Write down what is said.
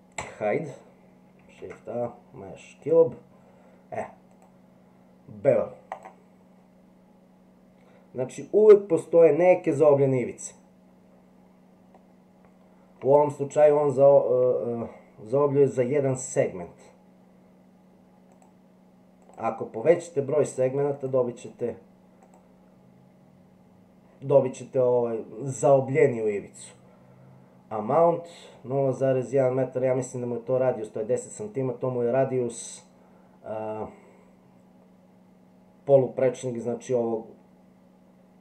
hajde, Shift A, Mesh Cube, bevel. Znači uvek postoje neke zaobljene ivice. U ovom slučaju on zaobljuje za jedan segment. Ako povećate broj segmenta dobit ćete zaobljeniju ivicu. Amount 0,1 metar, ja mislim da mu je to radijus, to je 10 cm, to mu je radijus poluprečnik, znači ovog